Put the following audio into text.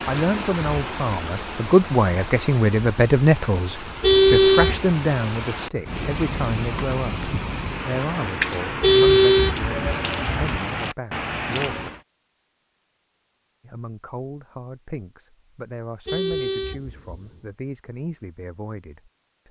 I learned from an old farmer a good way of getting rid of a bed of nettles, to thrash them down with a stick every time they grow up. There are, of course, among vegetables, plenty of about water, among cold, hard pinks, but there are so many to choose from that these can easily be avoided.